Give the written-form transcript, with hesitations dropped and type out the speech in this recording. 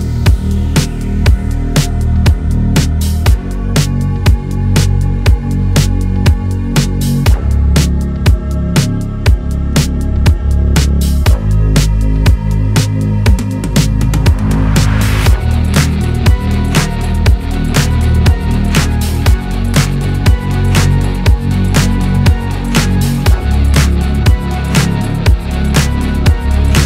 (no speech)